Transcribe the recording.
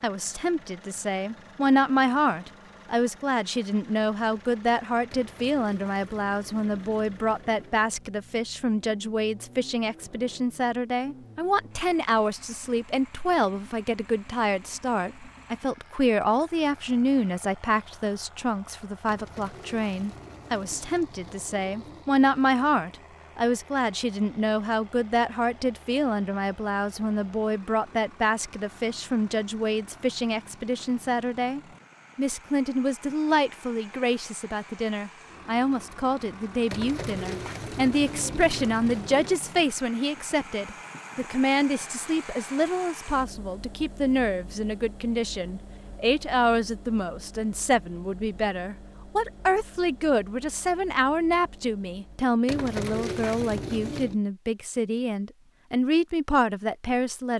I was tempted to say, why not my heart? I was glad she didn't know how good that heart did feel under my blouse when the boy brought that basket of fish from Judge Wade's fishing expedition Saturday. I want 10 hours to sleep and 12 if I get a good tired start. I felt queer all the afternoon as I packed those trunks for the 5 o'clock train. I was tempted to say, why not my heart? I was glad she didn't know how good that heart did feel under my blouse when the boy brought that basket of fish from Judge Wade's fishing expedition Saturday. Miss Clinton was delightfully gracious about the dinner. I almost called it the debut dinner. And the expression on the judge's face when he accepted. The command is to sleep as little as possible to keep the nerves in a good condition. 8 hours at the most, and 7 would be better. What earthly good would a 7-hour nap do me? Tell me what a little girl like you did in a big city and read me part of that Paris letter